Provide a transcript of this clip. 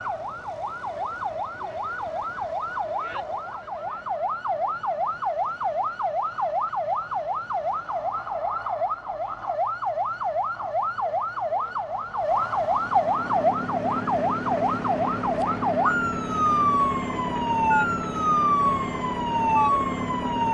(no speech)